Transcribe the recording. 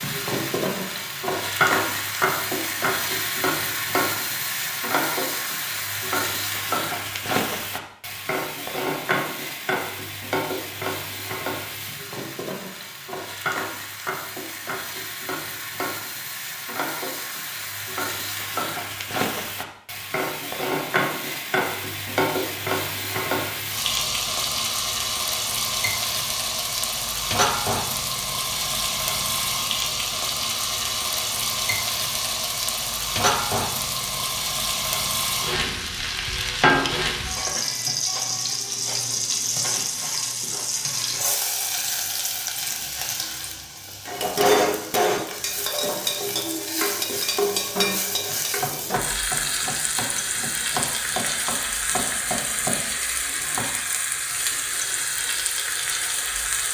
(no speech)